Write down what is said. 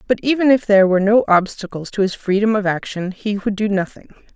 But even if there were no obstacles to his freedom of action, he would do nothing.